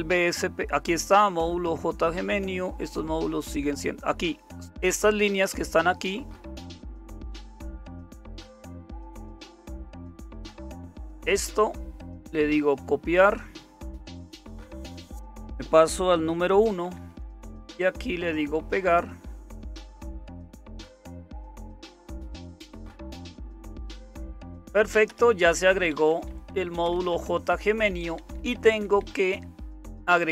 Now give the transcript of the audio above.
BSP, aquí está módulo JGMenU, estos módulos siguen siendo aquí, estas líneas que están aquí, esto le digo copiar, me paso al número 1 y aquí le digo pegar, perfecto, ya se agregó el módulo JGMenU y tengo que agregar